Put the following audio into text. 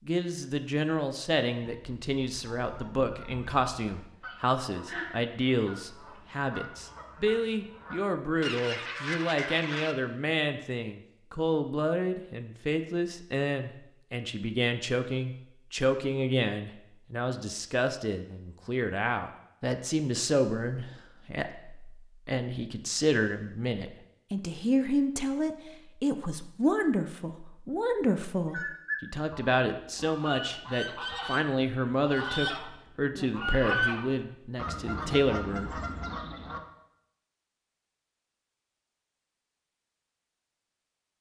gives the general setting that continues throughout the book in costume, houses, ideals, habits. Billy, you're brutal. You're like any other man-thing. Cold-blooded and faithless and she began choking again, and I was disgusted and cleared out. That seemed to sober him, and he considered a minute. And to hear him tell it, it was wonderful, wonderful. She talked about it so much that finally her mother took her to the parrot who lived next to the tailor bird.